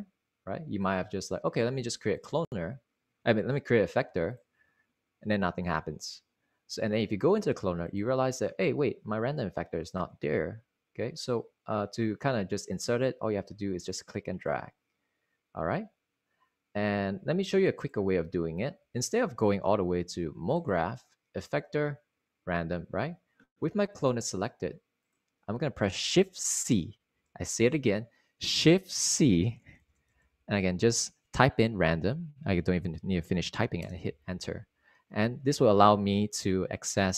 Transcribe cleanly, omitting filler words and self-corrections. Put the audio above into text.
right? You might have just like, okay, let me just create cloner. Let me create a vector, and then nothing happens. So, and then if you go into the cloner, you realize that, hey, wait, my random vector is not there. Okay, so to kind of just insert it, all you have to do is just click and drag. All right. And let me show you a quicker way of doing it. Instead of going all the way to MoGraph, effector, random, right? With my cloner selected, I'm going to press Shift-C. I say it again, Shift-C. And again, just type in random. I don't even need to finish typing and hit enter. And this will allow me to access